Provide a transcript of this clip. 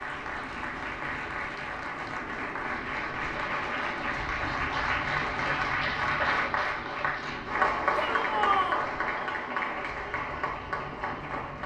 (no speech)